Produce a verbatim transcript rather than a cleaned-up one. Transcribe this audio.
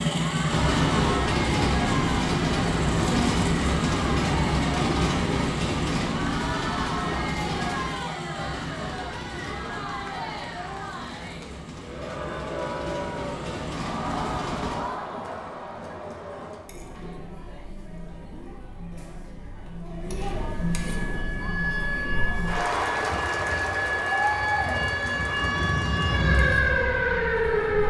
(no speech)